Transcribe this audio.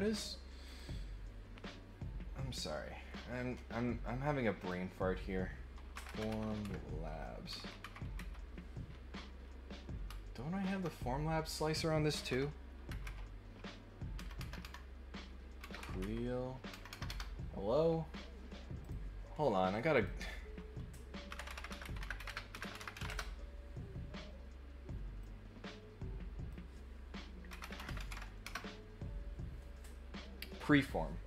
I'm sorry. I'm having a brain fart here. Formlabs. Don't I have the Formlabs slicer on this too? Creel. Hello? Hold on, I gotta... Preform.